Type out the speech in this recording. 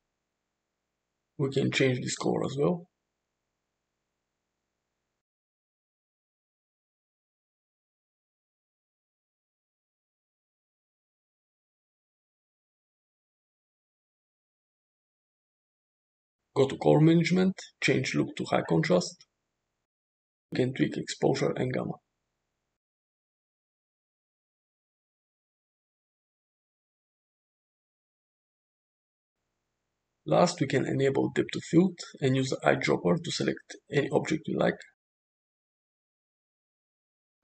We can change this color as well. Go to color management, change look to high contrast. You can tweak exposure and gamma. Last, we can enable depth of field and use the eyedropper to select any object we like.